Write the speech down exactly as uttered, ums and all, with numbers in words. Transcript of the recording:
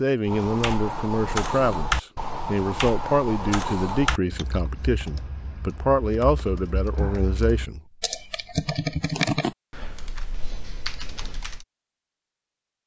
saving in the number of commercial travelers, a result partly due to the decrease in competition, but partly also to better organization.